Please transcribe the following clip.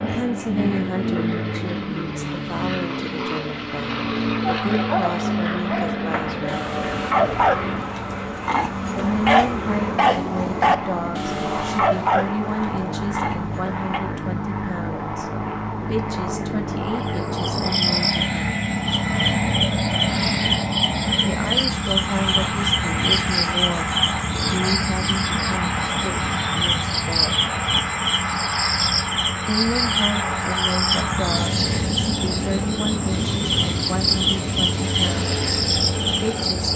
The Pennsylvania hunter picture reads the following to the drum of battle. A good cross beneath the flags ring. The minimum height and weight of dogs should be 31 inches and 120 pounds. Bitches 28 inches and 90 pounds. The Irish Wolfhound of history is no more, through having become extinct years ago. Minimum height and weight of dogs should be 31 inches and 120 pounds. Bitches